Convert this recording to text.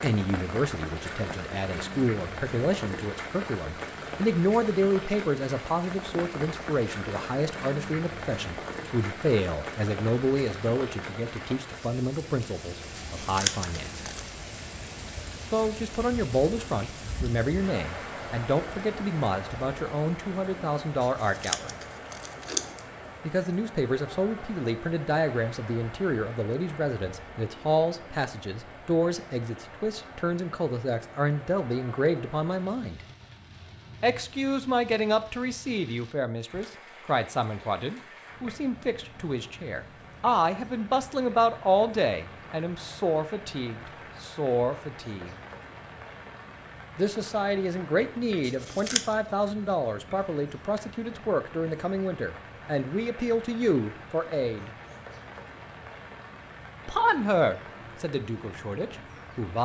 Any university which attempted to add a school of peculation to its curriculum and ignored the daily papers as a positive source of inspiration to the highest artistry in the profession would fail as ignobly as though it should forget to teach the fundamental principles of high finance. So just put on your boldest front, remember your name, and don't forget to be modest about your own $200,000 art gallery. Because the newspapers have so repeatedly printed diagrams of the interior of the lady's residence that its halls, passages, doors, exits, twists, turns, and cul-de-sacs are indelibly engraved upon my mind. "Excuse my getting up to receive you, fair mistress," cried Simon Quanden, who seemed fixed to his chair. "I have been bustling about all day, and am sore fatigued, sore fatigued." "This society is in great need of $25,000 properly to prosecute its work during the coming winter, and we appeal to you for aid." "'Pon her," said the Duke of Shoreditch, who